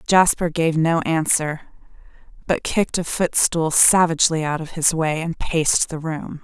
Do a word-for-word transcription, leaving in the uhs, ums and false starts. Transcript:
Jasper gave no answer, but kicked a footstool savagely out of his way and paced the room.